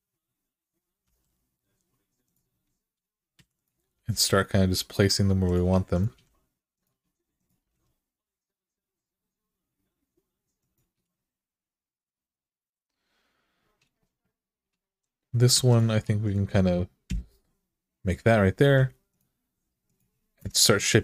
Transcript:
And start kind of just placing them where we want them. This one, I think we can kind of make that right there. And start